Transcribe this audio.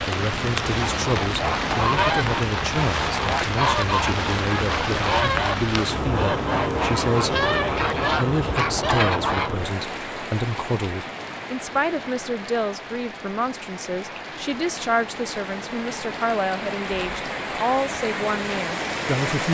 In reference to these troubles, they are lucky to have in a chance that mentioning that she had been laid up with an attack of bilious fever, she says, "I live upstairs for the present, and am coddled." In spite of Mr. Dill's grieved remonstrances, she discharged the servants whom Mr. Carlyle had engaged, all save one man.